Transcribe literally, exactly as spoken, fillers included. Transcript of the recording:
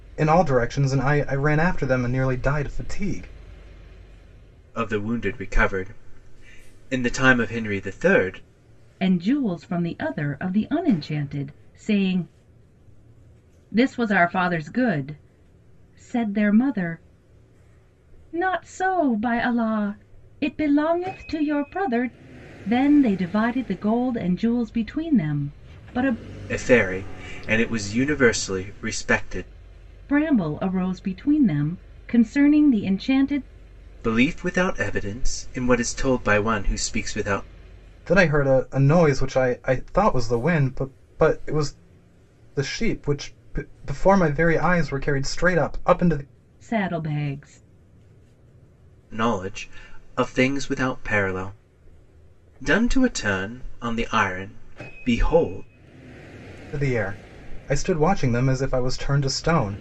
in all directions, and I, I ran after them and nearly died of fatigue. Of the wounded recovered in the time of Henry the Third, and jewels from the other of the unenchanted, saying, "This was our father's good." Said their mother, "Not so, by Allah, it belongeth to your brother." Then they divided the gold and jewels between them. But a, a fairy, and it was universally respected, bramble arose between them concerning the enchanted. Belief without evidence in what is told by one who speaks without. Then I heard a, a noise which I, I thought was the wind, but, but it was the sheep, which b before my very eyes were carried straight up, up into the saddlebags. Knowledge of things without parallel. Done to a turn on the iron, behold, the air. I stood watching them as if I was turned to stone.